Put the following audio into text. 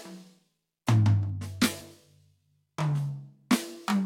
(no speech)